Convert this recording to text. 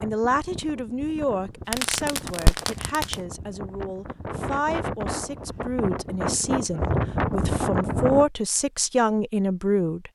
In the latitude of New York and southward, it hatches as a rule 5 or 6 broods in a season, with from 4 to 6 young in a brood.